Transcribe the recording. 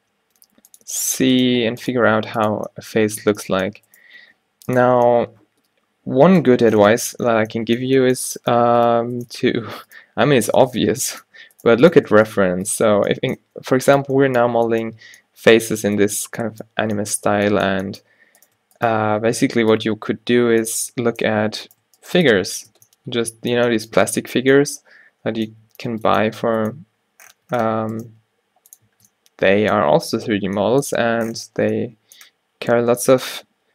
see and figure out how a face looks like. Now, one good advice that I can give you is I mean, it's obvious, but look at reference. So if, for example, we're now modeling faces in this kind of anime style, and basically what you could do is look at figures, just, you know, these plastic figures that you can buy for they are also 3D models, and they carry lots of